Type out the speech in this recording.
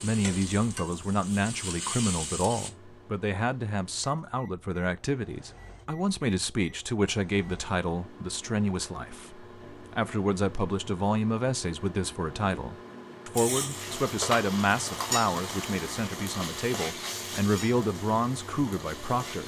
Many of these young fellows were not naturally criminals at all, but they had to have some outlet for their activities. I once made a speech to which I gave the title, The Strenuous Life. Afterwards, I published a volume of essays with this for a title. Forward, swept aside a mass of flowers which made a centerpiece on the table, and revealed a bronze cougar by Proctor,